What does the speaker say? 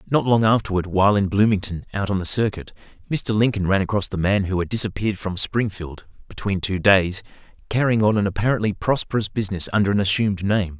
Not long afterward, while in Bloomington, out on the circuit, Mr. Lincoln ran across the man who had disappeared from Springfield between 2 days, carrying on an apparently prosperous business under an assumed name.